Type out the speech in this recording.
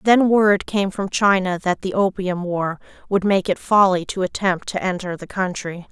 Then word came from China that the Opium War would make it folly to attempt to enter the country.